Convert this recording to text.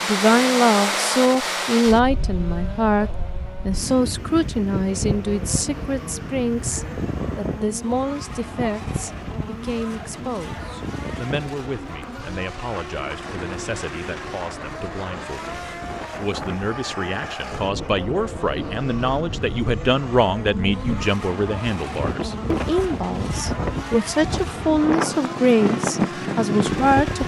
Divine love so enlightened my heart and so scrutinized into its secret springs that the smallest defects became exposed. The men were with me, and they apologized for the necessity that caused them to blindfold me. Was the nervous reaction caused by your fright and the knowledge that you had done wrong that made you jump over the handlebars? Impulse, with such a fullness of grace as was hard to